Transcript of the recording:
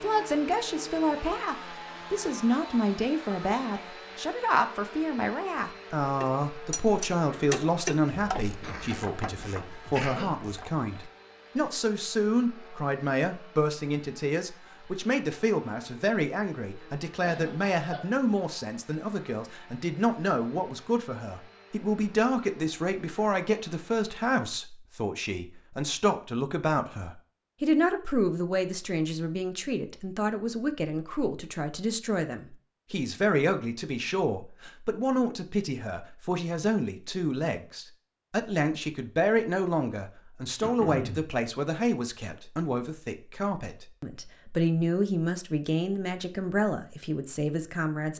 Floods and gushes fill our path. This is not my day for a bath. Shut it off for fear my wrath. Ah, the poor child feels lost and unhappy, she thought pitifully, for her heart was kind. Not so soon, cried Maya, bursting into tears, which made the field mouse very angry and declared that Maya had no more sense than other girls and did not know what was good for her. It will be dark at this rate before I get to the first house, thought she, and stopped to look about her. He did not approve the way the strangers were being treated and thought it was wicked and cruel to try to destroy them. He's very ugly, to be sure, but one ought to pity her, for she has only 2 legs. At length she could bear it no longer, and stole away to the place where the hay was kept, and wove a thick carpet. But he knew he must regain the magic umbrella if he would save his comrades